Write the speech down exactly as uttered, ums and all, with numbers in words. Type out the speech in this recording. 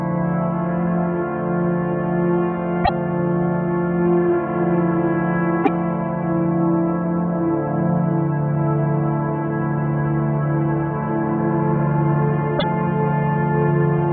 (no speech)